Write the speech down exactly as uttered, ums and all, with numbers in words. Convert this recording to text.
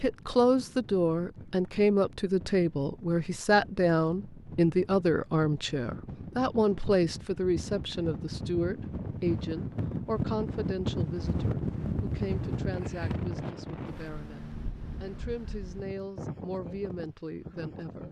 Pitt closed the door and came up to the table, where he sat down in the other armchair, that one placed for the reception of the steward, agent, or confidential visitor who came to transact business with the baronet, and trimmed his nails more vehemently than ever.